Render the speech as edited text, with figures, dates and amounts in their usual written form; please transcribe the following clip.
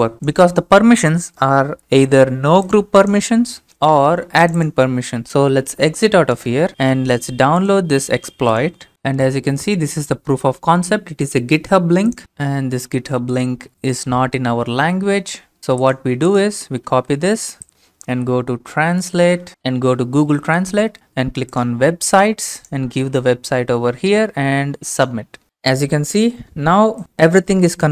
work, because the permissions are either no group permissions or admin permission. So let's exit out of here and let's download this exploit. And as you can see, this is the proof of concept. It is a GitHub link, and this GitHub link is not in our language. So what we do is we copy this and go to translate and go to Google Translate and click on websites and give the website over here and submit. As you can see, now everything is